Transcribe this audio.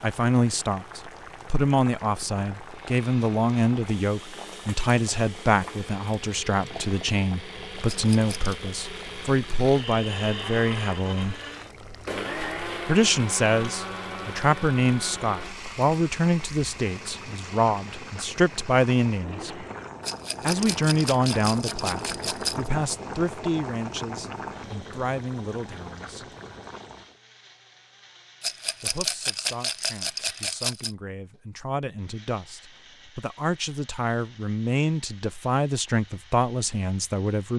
I finally stopped, put him on the offside, gave him the long end of the yoke, and tied his head back with that halter strap to the chain, but to no purpose, for he pulled by the head very heavily. Tradition says, a trapper named Scott, while returning to the States, was robbed and stripped by the Indians. As we journeyed on down the Platte, we passed thrifty ranches and thriving little towns. The hoofs of Scott tramped the sunken grave and trod it into dust, but the arch of the tire remained to defy the strength of thoughtless hands that would have